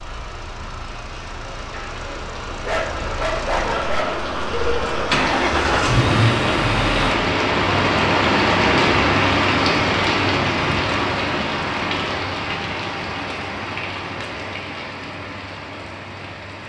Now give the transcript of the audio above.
(no speech)